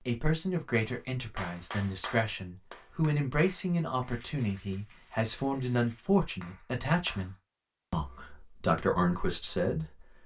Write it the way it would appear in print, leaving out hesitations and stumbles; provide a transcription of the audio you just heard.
A person of greater enterprise than discretion, who in embracing an opportunity has formed an unfortunate attachment. Dr. Arnquist said.